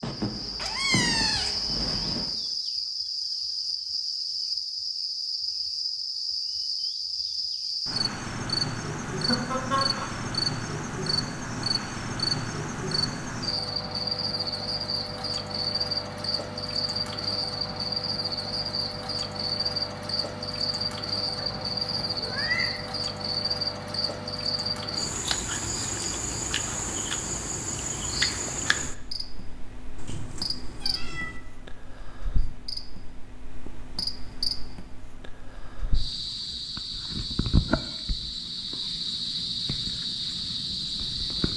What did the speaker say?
(no speech)